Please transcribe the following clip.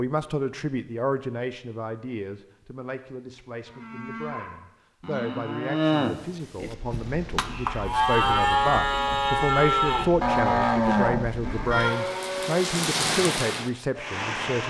We must not attribute the origination of ideas to molecular displacement in the brain, though by the reaction of the physical upon the mental, which I've spoken of above, the formation of thought channels in the grey matter of the brain may tend to facilitate the reception of certain